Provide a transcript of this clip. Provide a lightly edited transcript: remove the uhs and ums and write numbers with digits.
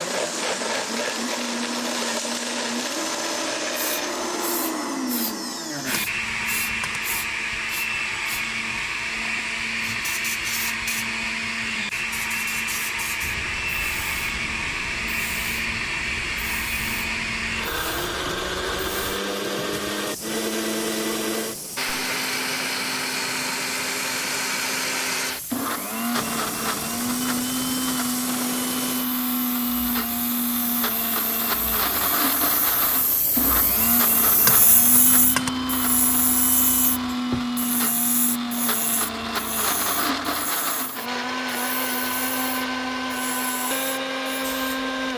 (no speech)